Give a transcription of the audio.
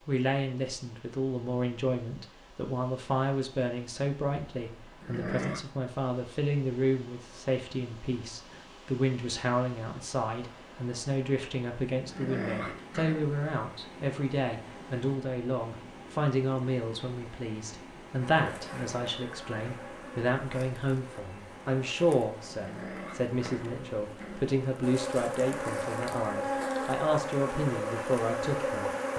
We lay and listened with all the more enjoyment that while the fire was burning so brightly, and the presence of my father filling the room with safety and peace, the wind was howling outside, and the snow drifting up against the window, though we were out every day and all day long, finding our meals when we pleased, and that, as I shall explain, without going home for them. "I'm sure, sir," said Mrs. Mitchell, putting her blue striped apron to her eye, "I asked your opinion before I took him."